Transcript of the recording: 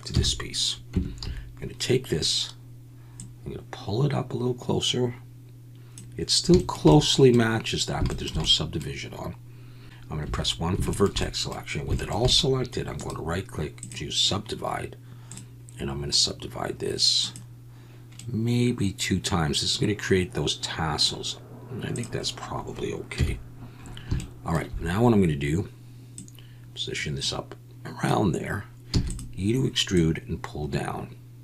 to this piece. I'm going to take this, I'm going to pull it up a little closer. It still closely matches that, but there's no subdivision on. I'm going to press 1 for vertex selection. With it all selected, I'm going to right-click, choose Subdivide, and I'm going to subdivide this maybe 2 times. This is going to create those tassels. And I think that's probably okay. All right, now what I'm going to do, position this up around there, E to extrude and pull down.